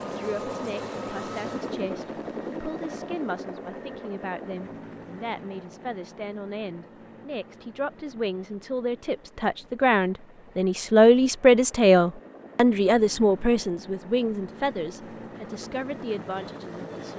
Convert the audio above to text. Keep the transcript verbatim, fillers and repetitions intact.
drew up his neck, puffed out his chest, and pulled his skin muscles by thinking about them, and that made his feathers stand on end. Next he dropped his wings until their tips touched the ground. Then he slowly spread his tail. Sundry other small persons with wings and feathers had discovered the advantages of this